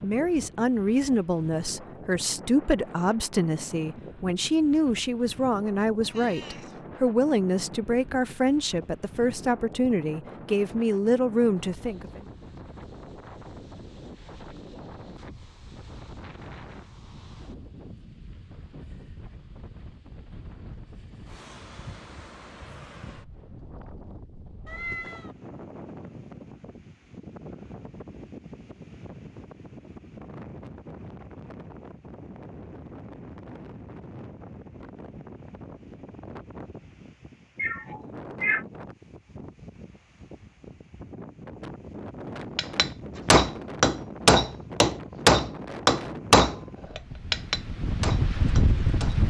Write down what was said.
Mary's unreasonableness, her stupid obstinacy when she knew she was wrong and I was right, her willingness to break our friendship at the first opportunity gave me little room to think of it.